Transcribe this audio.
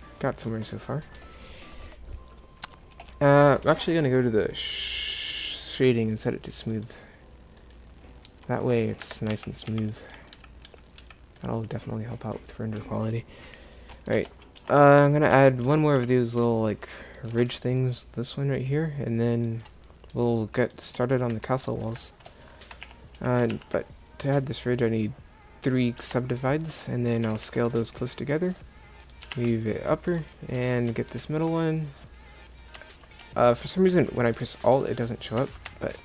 got somewhere so far. I'm actually going to go to the shading and set it to smooth. That way it's nice and smooth. That'll definitely help out with render quality. Alright, I'm going to add one more of these little like ridge things, this one right here, and then we'll get started on the castle walls. But to add this ridge I need 3 subdivides, and then I'll scale those close together, move it upper, and get this middle one. For some reason when I press Alt it doesn't show up, but